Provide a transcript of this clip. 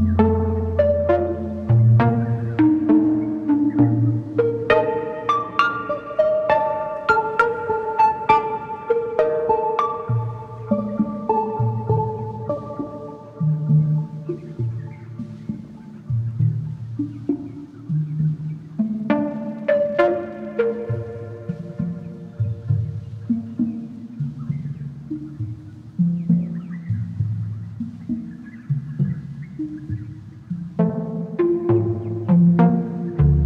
(no speech)